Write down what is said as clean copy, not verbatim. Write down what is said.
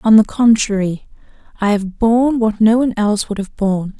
On the contrary, I have borne what no one else would have borne.